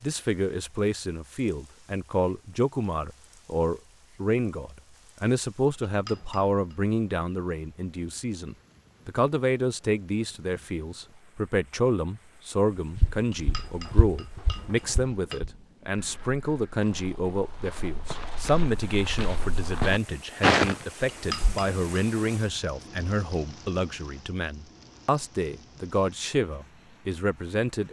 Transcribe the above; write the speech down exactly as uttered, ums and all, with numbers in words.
This figure is placed in a field and called Jokumar or rain god, and is supposed to have the power of bringing down the rain in due season. The cultivators take these to their fields, prepare cholam, sorghum, kanji or gruel, mix them with it, and sprinkle the kanji over their fields. Some mitigation of her disadvantage has been effected by her rendering herself and her home a luxury to man. Last day, the god Shiva is represented